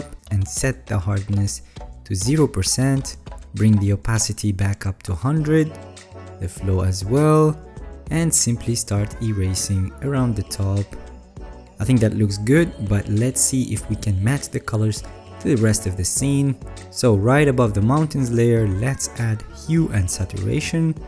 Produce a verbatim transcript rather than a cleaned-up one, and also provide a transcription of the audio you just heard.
and set the hardness to zero percent. Bring the opacity back up to one hundred, the flow as well, and simply start erasing around the top. I think that looks good, but let's see if we can match the colors to the rest of the scene. So right above the mountains layer, let's add hue and saturation.